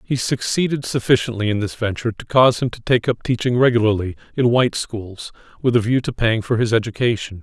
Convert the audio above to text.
He succeeded sufficiently in this venture to cause him to take up teaching regularly in white schools, with a view to paying for his education.